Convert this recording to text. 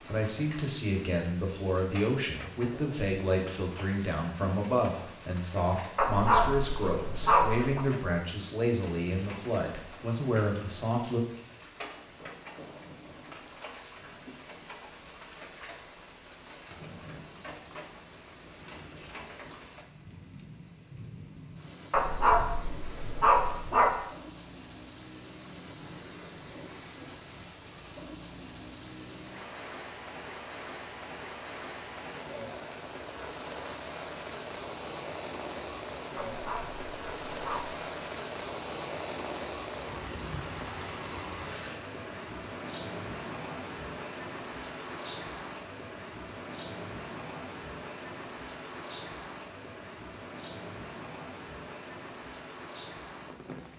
but I seemed to see again the floor of the ocean, with the vague light filtering down from above, and soft, monstrous groves waving their branches lazily in the flood. Was aware of the soft look.